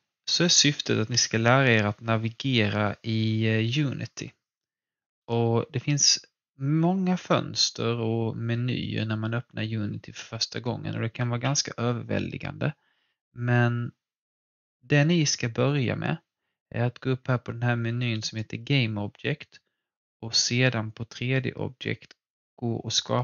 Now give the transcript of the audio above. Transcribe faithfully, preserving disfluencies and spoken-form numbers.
så är syftet att ni ska lära er att navigera i Unity. Och det finns många fönster och menyer när man öppnar Unity för första gången. Och det kan vara ganska överväldigande. Men det ni ska börja med är att gå upp här på den här menyn som heter Game Object. Och sedan på tre D Object gå och skapa